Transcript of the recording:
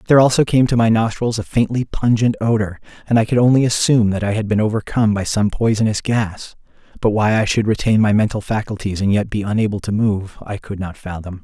There also came to my nostrils a faintly pungent odor, and I could only assume that I had been overcome by some poisonous gas. But why I should retain my mental faculties and yet be unable to move, I could not fathom.